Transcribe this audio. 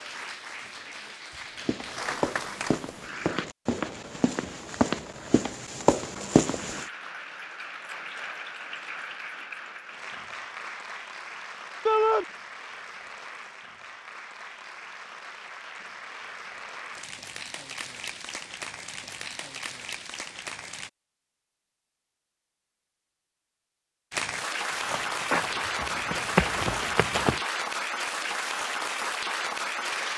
(no speech)